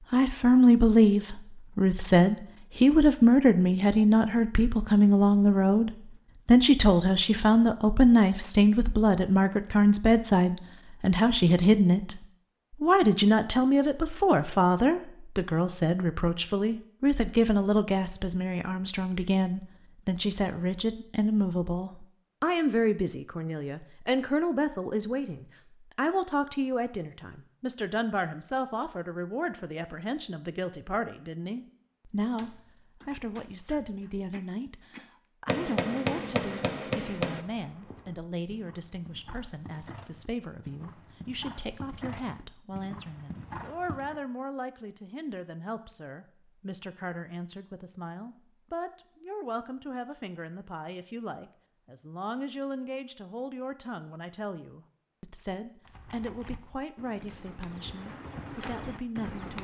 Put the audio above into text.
"I firmly believe," Ruth said, "he would have murdered me had he not heard people coming along the road." Then she told how she found the open knife stained with blood at Margaret Carne's bedside, and how she had hidden it. "Why did you not tell me of it before, Father?" the girl said reproachfully. Ruth had given a little gasp as Mary Armstrong began. Then she sat rigid and immovable. "I am very busy, Cornelia, and Colonel Bethel is waiting. I will talk to you at dinner time." Mr. Dunbar himself offered a reward for the apprehension of the guilty party, didn't he? "Now, after what you said to me the other night, I don't know what to do." "If you are a man, and a lady or distinguished person asks this favor of you, you should take off your hat while answering them." "You're rather more likely to hinder than help, sir," Mr. Carter answered with a smile. "But you're welcome to have a finger in the pie if you like, as long as you'll engage to hold your tongue when I tell you," Ruth said, "and it will be quite right if they punish me, but that would be nothing to